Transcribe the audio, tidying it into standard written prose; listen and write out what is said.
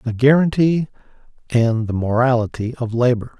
the guarantee and the morality of labor.